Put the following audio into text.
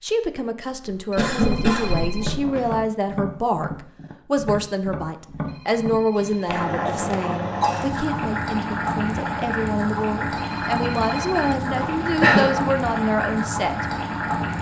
She had become accustomed to her cousin's evil ways, and she realized that her bark was worse than her bite. As Nora was in the habit of saying, "We can't make intimate friends of everyone in the world, and we might as well have nothing to do with those who are not in our own set."